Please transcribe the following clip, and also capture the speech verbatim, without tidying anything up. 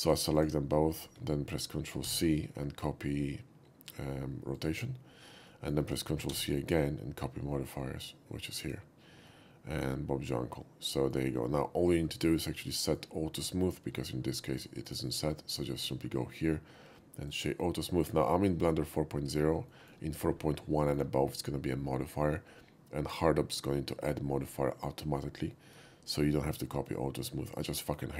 So I select them both, then press Control C and copy um, rotation, and then press Control C again and copy modifiers, which is here, and Bob's your uncle. So there you go. Now all we need to do is actually set auto smooth, because in this case it isn't set. So just simply go here and shape auto smooth. Now I'm in Blender four point oh. In four point one and above it's going to be a modifier, and Hardup is going to add modifier automatically, so you don't have to copy auto smooth. I just fucking hate